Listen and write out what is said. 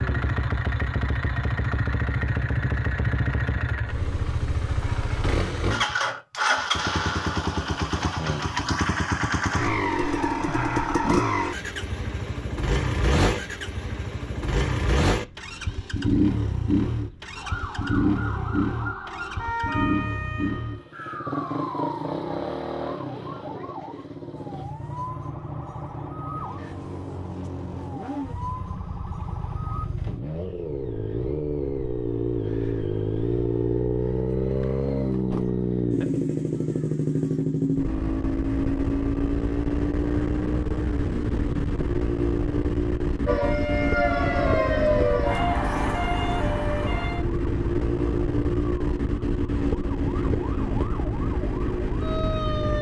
(no speech)